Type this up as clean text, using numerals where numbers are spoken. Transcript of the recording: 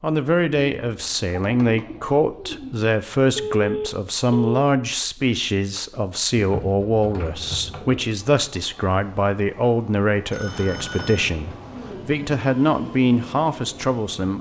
On the very day of sailing, they caught their first glimpse of some large species of seal or walrus, which is thus described by the old narrator of the expedition. Victor had not been half as troublesome